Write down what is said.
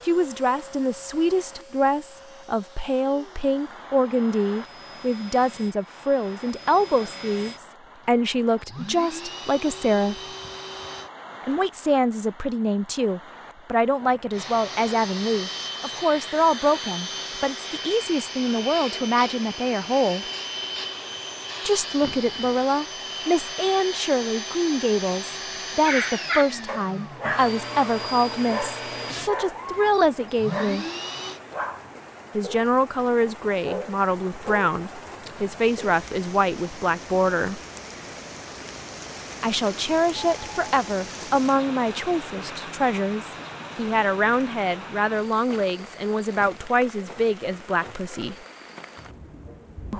She was dressed in the sweetest dress of pale pink organdy with dozens of frills and elbow sleeves, and she looked just like a seraph. And White Sands is a pretty name too, but I don't like it as well as Avonlea. Of course, they're all broken, but it's the easiest thing in the world to imagine that they are whole. Just look at it, Lorilla. Miss Anne Shirley Green Gables. That is the first time I was ever called Miss. Such a thrill as it gave me. His general color is gray, mottled with brown. His face ruff is white with black border. I shall cherish it forever among my choicest treasures. He had a round head, rather long legs, and was about twice as big as Black Pussy.